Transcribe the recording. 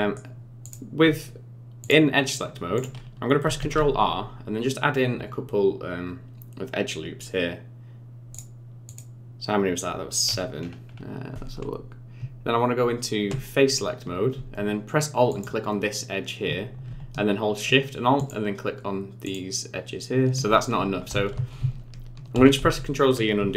In edge select mode, I'm going to press Ctrl R and then just add in a couple of edge loops here. So how many was that? That was 7. Let's have a look. Then I want to go into face select mode and then press Alt and click on this edge here, and then hold Shift and Alt and then click on these edges here. So that's not enough. So I'm going to just press Ctrl Z and undo